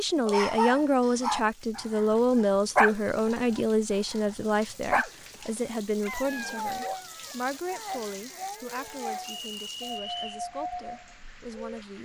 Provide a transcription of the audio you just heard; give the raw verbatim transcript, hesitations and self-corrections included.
Additionally, a young girl was attracted to the Lowell Mills through her own idealization of the life there, as it had been reported to her. Margaret Foley, who afterwards became distinguished as a sculptor, was one of these.